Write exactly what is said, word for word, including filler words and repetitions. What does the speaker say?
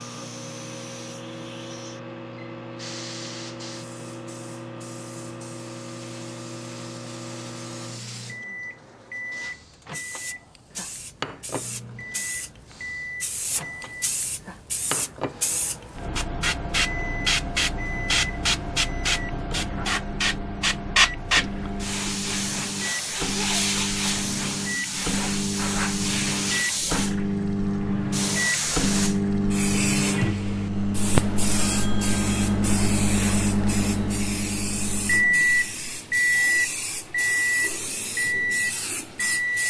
(no speech)